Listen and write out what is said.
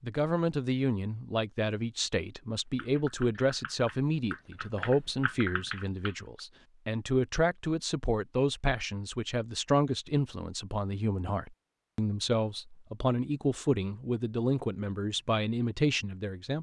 The government of the Union, like that of each state, must be able to address itself immediately to the hopes and fears of individuals, and to attract to its support those passions which have the strongest influence upon the human heart, themselves upon an equal footing with the delinquent members by an imitation of their example.